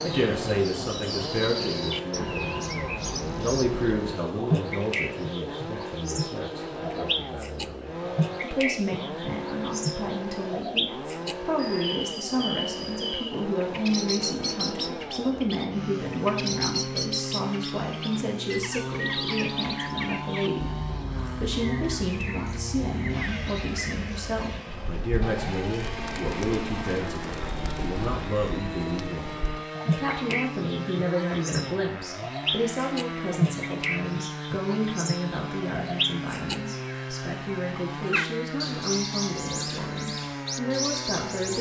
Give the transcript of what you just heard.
Genocide is something disparaging which it only proves how little indulgence we may expect from the attacks directed at our young. The place may have been unoccupied until lately. Probably it is the summer residence of people who have only recently come to it. Some of the men who had been working around the place saw his wife and said she was sickly, but we had fancied them with the lady. But she never seemed to want to see anyone or be seen herself. My dear Maximilian, you are really too fanciful. You will not love Eve Louise. And Captain Anthony, who never got even a glimpse, but he saw the old cousin several times, going and coming about the yard and its environs. Despite her wrinkled face, she was not an unfamiliar woman, and there was about her